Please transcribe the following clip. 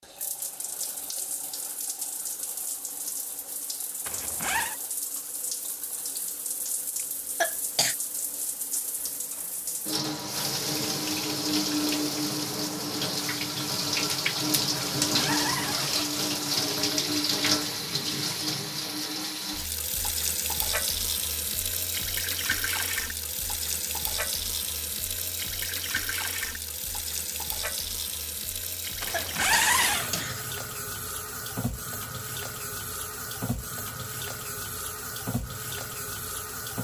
(no speech)